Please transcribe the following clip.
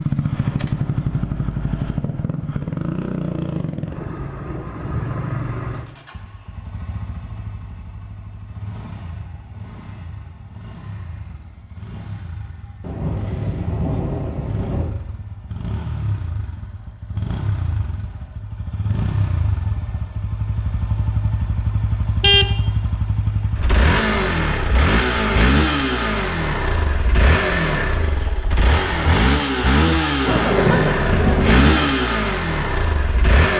(no speech)